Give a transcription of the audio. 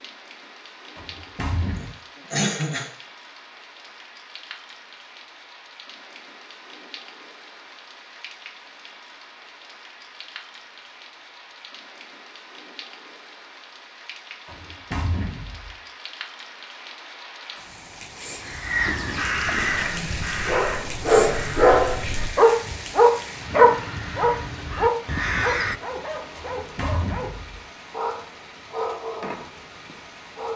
(no speech)